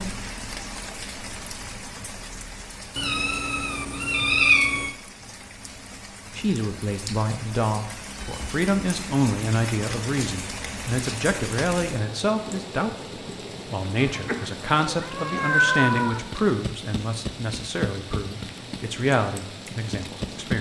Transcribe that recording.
She is replaced by doll, for freedom is only an idea of reason, and its objective reality in itself is doubtful, while nature is a concept of the understanding which proves, and must necessarily prove, its reality in examples of experience.